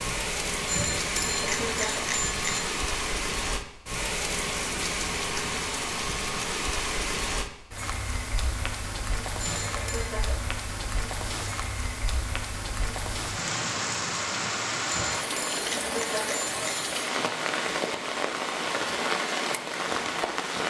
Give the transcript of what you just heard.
(no speech)